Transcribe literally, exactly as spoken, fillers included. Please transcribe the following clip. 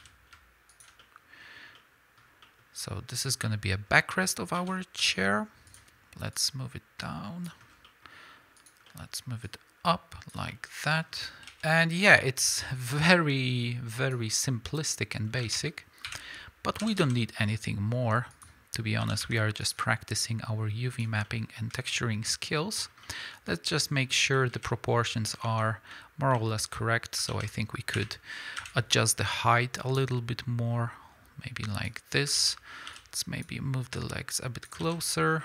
So this is going to be a backrest of our chair. Let's move it down. Let's move it up like that. And yeah, it's very, very simplistic and basic, but we don't need anything more. To be honest, we are just practicing our U V mapping and texturing skills. Let's just make sure the proportions are more or less correct. So I think we could adjust the height a little bit more, maybe like this. Let's maybe move the legs a bit closer.